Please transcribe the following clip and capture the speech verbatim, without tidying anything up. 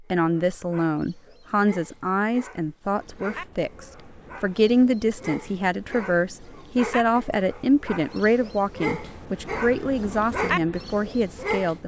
and on this alone. Hans's eyes and thoughts were fixed. Forgetting the distance he had to traverse, he set off at an impudent rate of walking, which greatly exhausted him before he had scaled the